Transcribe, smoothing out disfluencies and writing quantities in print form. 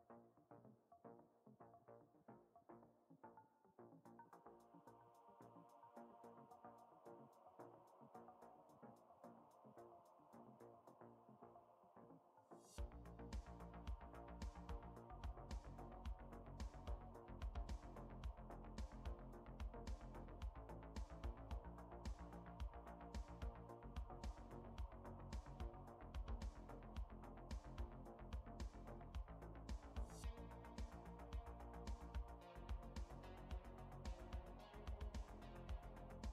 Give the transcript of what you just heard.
(no speech)